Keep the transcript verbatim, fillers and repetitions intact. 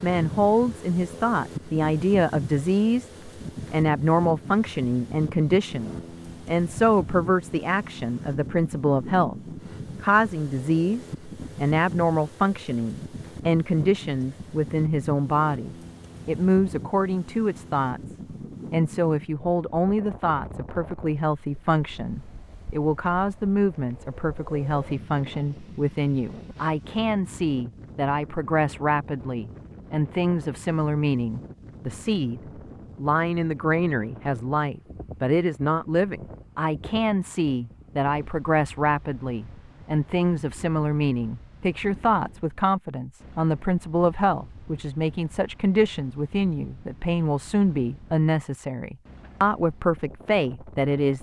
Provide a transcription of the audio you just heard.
Man holds in his thought the idea of disease and abnormal functioning and condition, and so perverts the action of the principle of health, causing disease and abnormal functioning and condition within his own body. It moves according to its thoughts, and so if you hold only the thoughts of perfectly healthy function, it will cause the movements of perfectly healthy function within you. I can see that I progress rapidly, and things of similar meaning. The seed lying in the granary has life, but it is not living. I can see that I progress rapidly, and things of similar meaning. Picture thoughts with confidence on the principle of health, which is making such conditions within you that pain will soon be unnecessary. Thought with perfect faith that it is